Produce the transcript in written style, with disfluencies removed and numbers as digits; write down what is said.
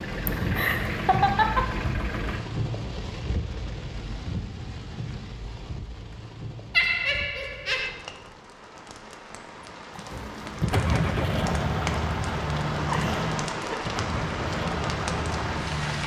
(no speech)